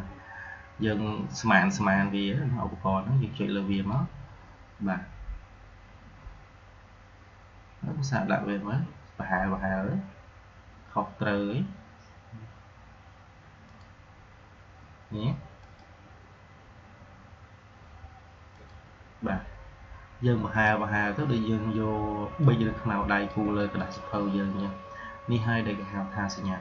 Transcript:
dương sman vì nó còn nó chuyện là vì máu bà nó có sạc lại về mới và hai ấy học trời nhé bà dương và hai tức là dương vô bây giờ nào đây cu lời cái đại phâu dương nha đi hai đây cái hào tha sẽ nhà